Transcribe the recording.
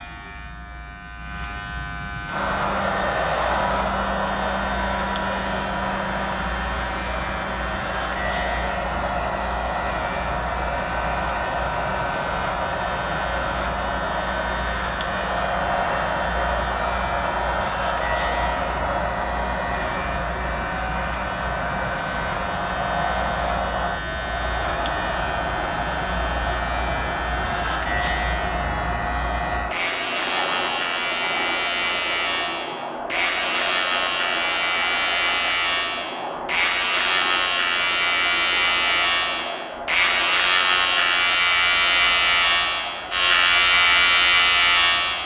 (no speech)